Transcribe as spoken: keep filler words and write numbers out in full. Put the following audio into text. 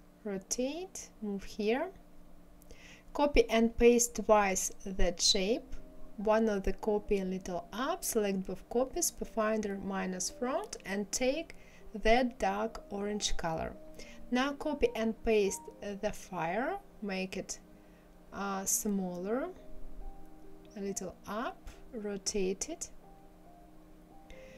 rotate, move here, copy and paste twice that shape, one of the copy a little up, select both copies, pathfinder minus front, and take that dark orange color. Now copy and paste the fire, make it uh, smaller, a little up, rotate it,